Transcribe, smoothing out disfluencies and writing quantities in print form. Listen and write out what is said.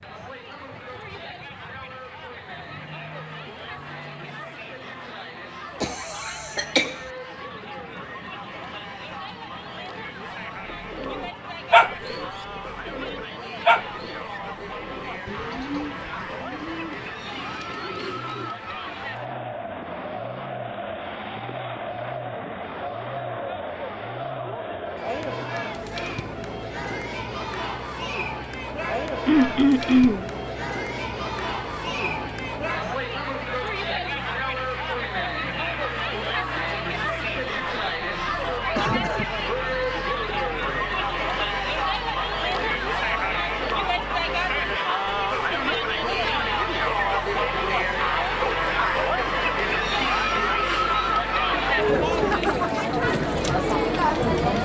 (no speech)